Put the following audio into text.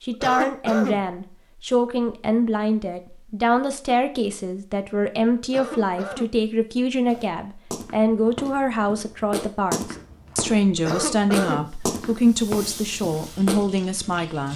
She turned and ran, choking and blinded, down the staircases that were empty of life to take refuge in a cab and go to her house across the park. A stranger was standing up, looking towards the shore and holding a spyglass.